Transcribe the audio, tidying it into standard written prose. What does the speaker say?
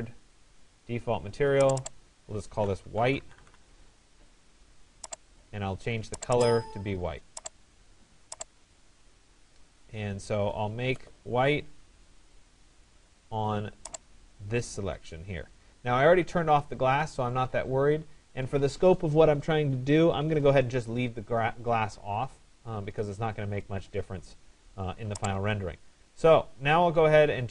default material. We'll just call this white, and I'll change the color to be white. And so I'll make white on this selection here. Now I already turned off the glass, so I'm not that worried. And for the scope of what I'm trying to do, I'm going to go ahead and just leave the glass off because it's not going to make much difference in the final rendering. So now I'll go ahead and